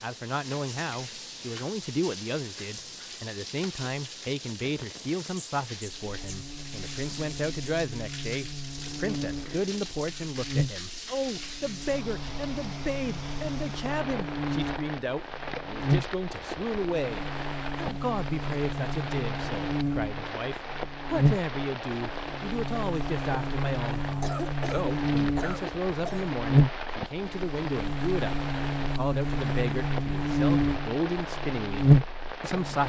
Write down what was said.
As for not knowing how, she was only to do what the others did, and at the same time Haken bade her steal some sausages for him. When the prince went out to drive the next day, the princess stood in the porch and looked at him. "Oh, the beggar, and the babe, and the cabin!" she screamed out. "I was just going to swoon away." "Oh, God be praised that you did so," cried his wife. "Whatever you do it always just after my own." So, when the princess rose up in the morning, she came to the window and threw it up, and called out to the beggar to himself a golden spinning wheel. "Some